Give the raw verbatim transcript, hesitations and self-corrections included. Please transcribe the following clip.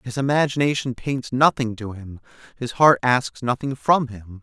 His imagination paints nothing to him. His heart asks nothing from him.